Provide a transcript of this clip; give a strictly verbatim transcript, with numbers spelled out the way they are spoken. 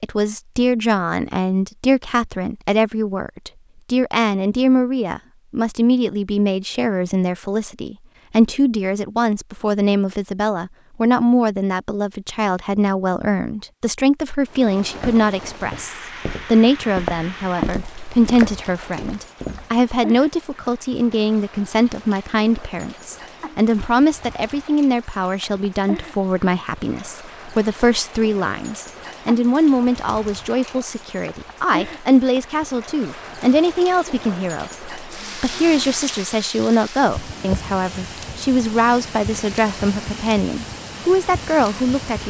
It was "Dear John" and "Dear Catherine" at every word. "Dear Anne" and "Dear Maria" must immediately be made sharers in their felicity, and two dears at once before the name of Isabella were not more than that beloved child had now well earned. The strength of her feelings she could not express. The nature of them, however, contented her friend. "I have had no difficulty in gaining the consent of my kind parents, and am promised that everything in their power shall be done to forward my happiness," were the first three lines, and in one moment all was joyful security. "Aye, and Blaise Castle too, and anything else we can hear of. But here is your sister says she will not go." Things, however, she was roused by this address from her companion. "Who is that girl who looked at you